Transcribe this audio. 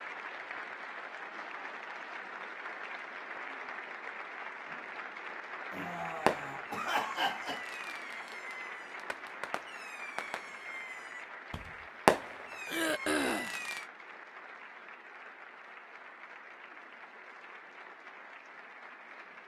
(no speech)